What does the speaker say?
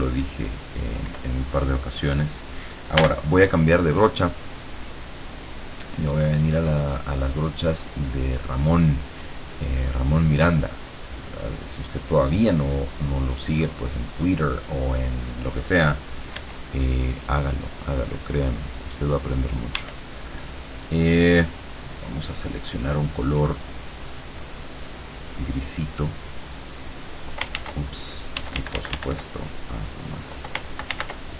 lo dije en un par de ocasiones. Ahora voy a cambiar de brocha. Yo voy a venir a las brochas de Ramón Miranda. Si usted todavía no lo sigue pues en Twitter o en lo que sea, hágalo, créanme, usted va a aprender mucho. Vamos a seleccionar un color grisito. Ups, y por supuesto algo más